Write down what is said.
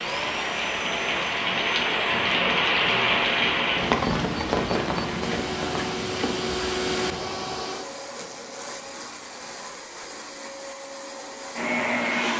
(no speech)